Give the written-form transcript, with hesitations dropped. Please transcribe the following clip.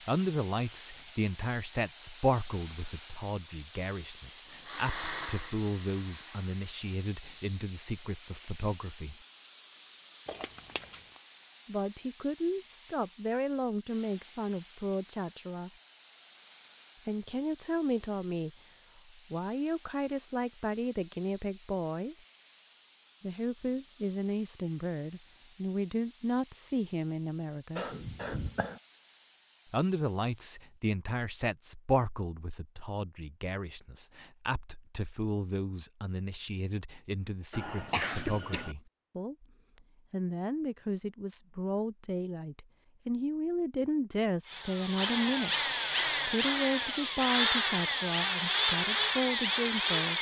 Under the lights, the entire set sparkled with a tawdry garishness, apt to fool those uninitiated into the secrets of photography. But he couldn't stop very long to make fun of poor Chatara. And can you tell me, Tommy, why you quite dislike Buddy the guinea pig boy? The hoopoe is an eastern bird, and we do not see him in America. Under the lights, the entire set sparkled with a tawdry garishness, apt to fool those uninitiated into the secrets of photography. Well, and then because it was broad daylight, and he really didn't dare stay another minute, put away to goodbye to Chatara and started for the dream forest.